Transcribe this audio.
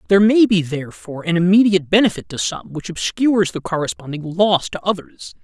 There may be, therefore, an immediate benefit to some, which obscures the corresponding loss to others.